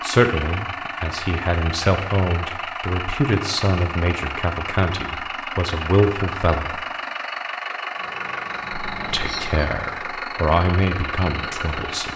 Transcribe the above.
Certainly, as he had himself owned, the reputed son of Major Cavalcanti was a willful fellow. "Take care, or I may become troublesome,"